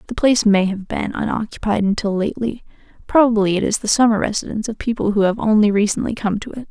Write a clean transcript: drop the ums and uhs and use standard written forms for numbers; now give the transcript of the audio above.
The place may have been unoccupied until lately. Probably it is the summer residence of people who have only recently come to it.